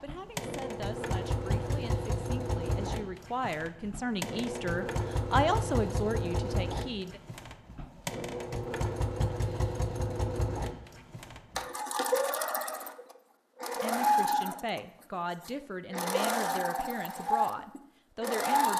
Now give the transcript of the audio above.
But having said thus much briefly and succinctly as you required concerning Easter, I also exhort you to take heed. In the Christian faith, God differed in the manner of their appearance abroad, though their inward